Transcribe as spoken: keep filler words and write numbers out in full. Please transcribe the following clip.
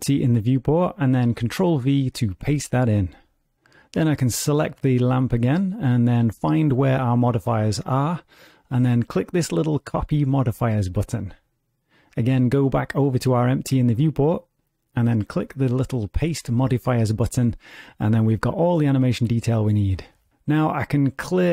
See in the viewport and then Control V to paste that in. Then I can select the lamp again and then find where our modifiers are and then click this little copy modifiers button. Again, go back over to our empty in the viewport and then click the little paste modifiers button, and then we've got all the animation detail we need. Now I can clear